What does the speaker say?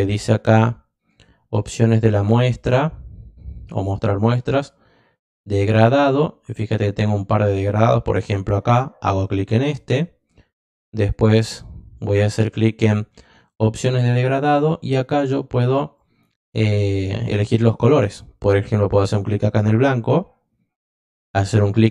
Dice acá opciones de la muestra o mostrar muestras, degradado, y fíjate que tengo un par de degradados. Por ejemplo, acá hago clic en este, después voy a hacer clic en opciones de degradado y acá yo puedo elegir los colores. Por ejemplo, puedo hacer un clic acá en el blanco, hacer un clic